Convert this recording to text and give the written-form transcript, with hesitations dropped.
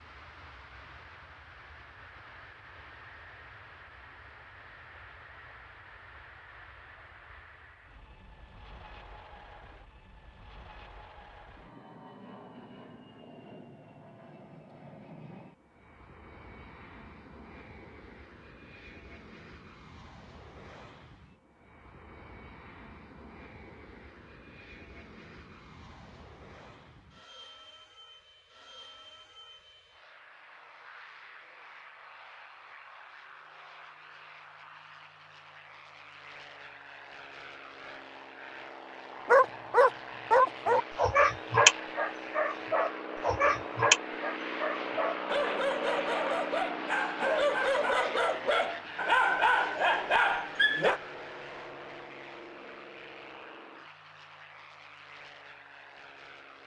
(no speech)